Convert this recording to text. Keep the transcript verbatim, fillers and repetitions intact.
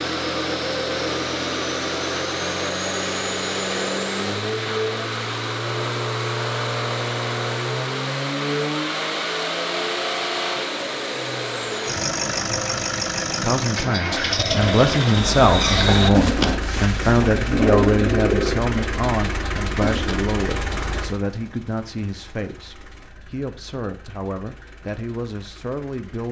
thousand times, and blessing himself and many more, and found that he already had his helmet on and flashlight lowered, so that he could not see his face. He observed, however, that he was a sturdily built